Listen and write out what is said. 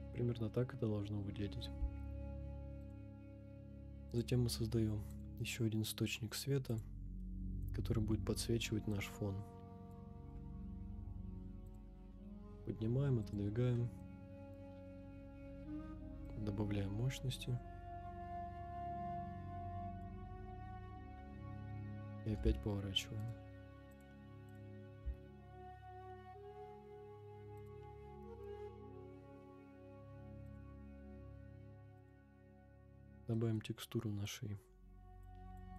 Примерно так это должно выглядеть. Затем мы создаем еще один источник света, который будет подсвечивать наш фон. Поднимаем, отодвигаем, добавляем мощности. И опять поворачиваем. Добавим текстуру нашей